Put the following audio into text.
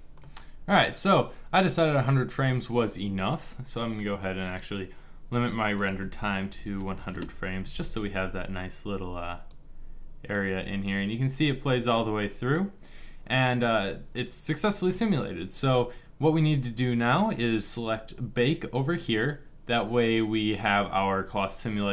All right, so I decided 100 frames was enough, so I'm gonna go ahead and actually limit my render time to 100 frames, just so we have that nice little area in here. And you can see it plays all the way through, and it's successfully simulated. So what we need to do now is select Bake over here. That way we have our cloth simulated